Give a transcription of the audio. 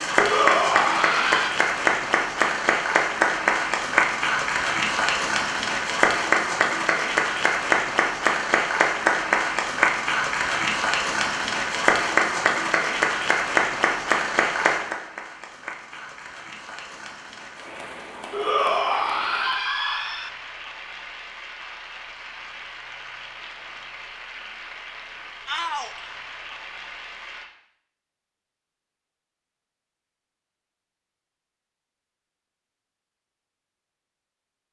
(no speech)